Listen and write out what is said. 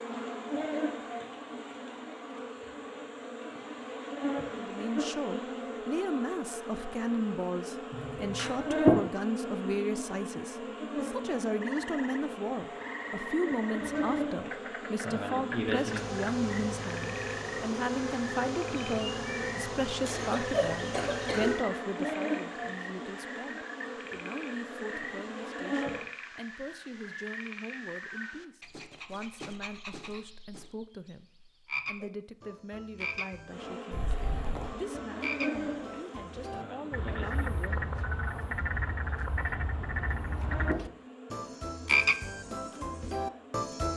In short, lay a mass of cannonballs and shot for guns of various sizes, such as are used on men of war. A few moments after, Mr. Fogg pressed the young woman's hand, and having confided to her his precious carpet bag, went off with the firewood and his little squad to now leave Fort Perry Station and pursue his journey homeward in peace. Once a man approached and spoke to him, and the detective merely replied by shaking his head. This man he had just followed along the road.